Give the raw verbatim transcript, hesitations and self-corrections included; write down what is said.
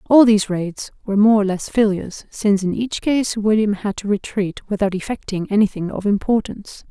All these raids were more or less failures, since in each case William had to retreat without effecting anything of importance.